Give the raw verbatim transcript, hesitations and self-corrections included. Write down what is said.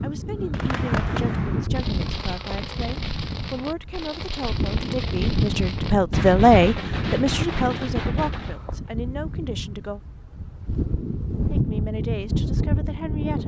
I was spending the evening at the gentleman's gentleman's club," I explained, "when word came over the telephone to Digby, Mister de Pelt's valet, that Mister de Pelt was at the Rockerbilts', and in no condition to go home. It will take me many days to discover that Henriette